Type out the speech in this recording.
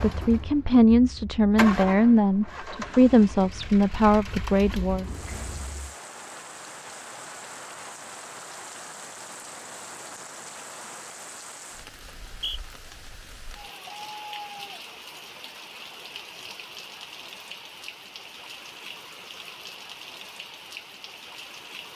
The three companions determined there and then to free themselves from the power of the Grey Dwarf.